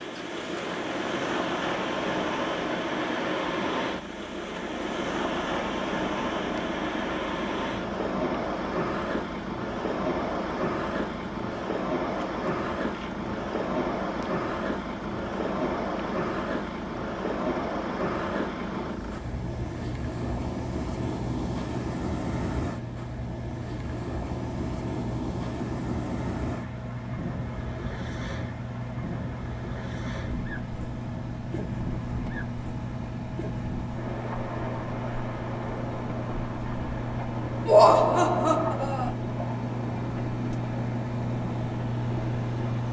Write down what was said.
Boah!